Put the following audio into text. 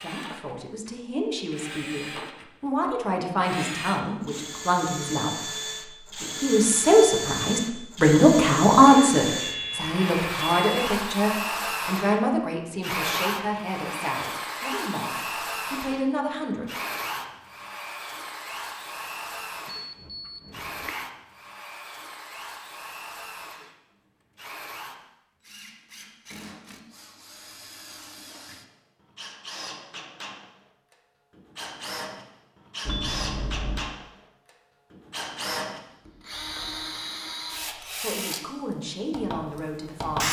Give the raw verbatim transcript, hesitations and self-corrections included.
Jack thought it was to him she was speaking, and while he tried to find his tongue, which clung to his mouth, he was so surprised, Brindle Cow answered. Sally looked hard at the picture, and Grandmother Great seemed to shake her head at Sally. Never mind, he played another hundred. For it was cool and shady along the road to the farm,